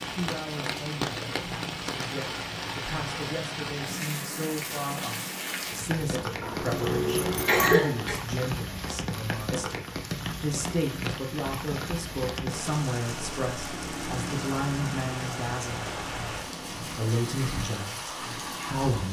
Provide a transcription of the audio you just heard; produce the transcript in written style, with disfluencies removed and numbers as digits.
2 hours only. Yet the task of yesterday seemed so far off. Sinister preparation, heaviness, gentleness of a monster. His state was what the author of this book has somewhere expressed as the blind man dazzled. A latent giant, howling